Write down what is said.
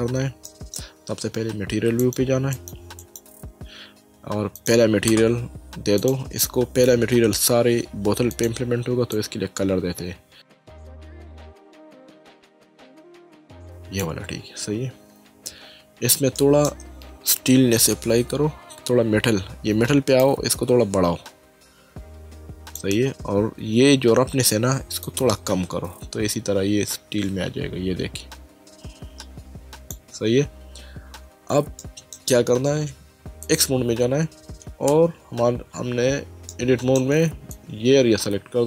करना है। सबसे पहले मटेरियल व्यू पे जाना है और पहला मटेरियल दे दो। इसको पहला मटेरियल सारे बोतल पे इम्प्लीमेंट होगा तो इसके लिए कलर देते हैं, ये वाला ठीक है, सही है। इसमें थोड़ा स्टीलनेस अप्लाई करो, थोड़ा मेटल, ये मेटल पे आओ, इसको थोड़ा बढ़ाओ, सही है। और ये जो रफनेस है ना इसको थोड़ा कम करो, तो इसी तरह ये स्टील में आ जाएगा, ये देखिए, सही है। अब क्या करना है, एक्स मोड में जाना है और हमने एडिट मोड में ये एरिया सेलेक्ट कर